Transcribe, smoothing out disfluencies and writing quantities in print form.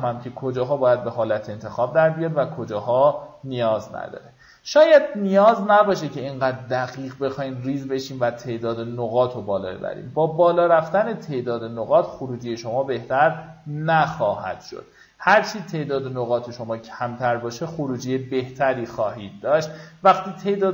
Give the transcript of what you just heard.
هم که کجاها باید به حالت انتخاب در بیاد و کجاها نیاز نداره. شاید نیاز نباشه که اینقدر دقیق بخوایم ریز بشیم و تعداد نقاط رو بالا ببریم. با بالا رفتن تعداد نقاط خروجی شما بهتر نخواهد شد. هرچی تعداد نقاط شما کمتر باشه خروجی بهتری خواهید داشت. وقتی تعداد